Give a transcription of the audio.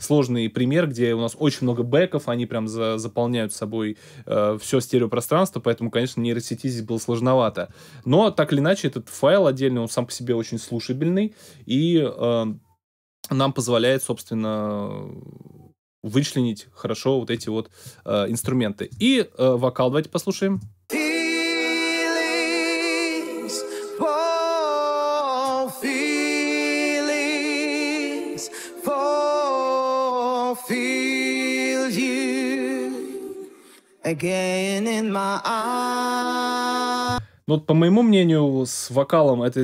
сложный пример, где у нас очень много бэков, они прям заполняют собой все стереопространство, поэтому, конечно, нейросети здесь было сложновато. Но, так или иначе, этот файл отдельный, он сам по себе очень слушабельный, и нам позволяет, собственно, вычленить хорошо вот эти вот инструменты. И вокал давайте послушаем. Ну, вот, по моему мнению, с вокалом это